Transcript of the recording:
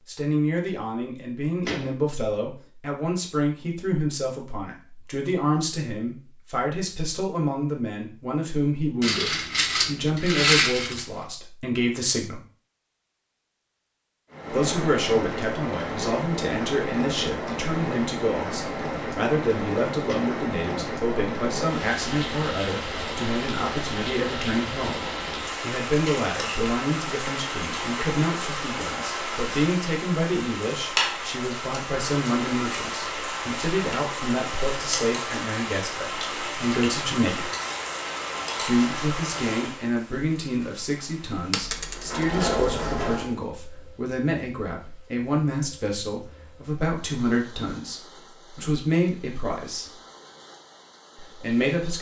standing near the awning, and being a nimble fellow, at one spring he threw himself upon it, drew the arms to him, fired his pistol among the men, one of whom he wounded, who jumping overboard was lost, and gave the signal. Those who were ashore with Captain White, resolving to enter in the ship, determined him to go also, rather than be left alone with the natives, hoping, by some accident or other, to have an opportunity of returning home. He had been the latter, belonging to the French queen, and could mount 50 guns, but being taken by the English, she was bought by some London merchants, and fitted out from that port to sail at Madagascar, and go to Jamaica. Who, with his gang and a brigantine of 60 tons, steered his course for the Persian Gulf, where they met a grab, a one-mast vessel of about 200 tons, which was made a prize, and made up his